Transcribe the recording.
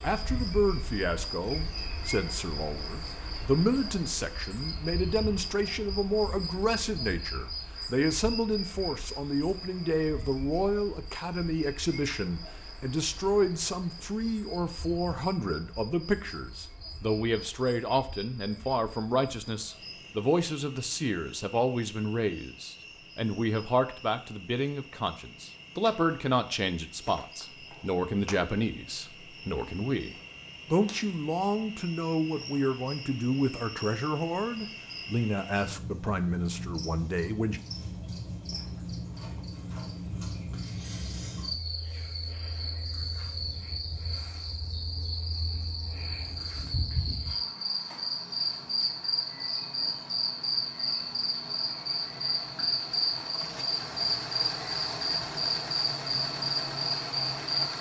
After the bird fiasco, said Sir Lulworth, the militant section made a demonstration of a more aggressive nature. They assembled in force on the opening day of the Royal Academy exhibition and destroyed some 300 or 400 of the pictures. Though we have strayed often and far from righteousness, the voices of the seers have always been raised, and we have harked back to the bidding of conscience. The leopard cannot change its spots, nor can the Japanese, nor can we. Don't you long to know what we are going to do with our treasure hoard? Lena asked the Prime Minister one day when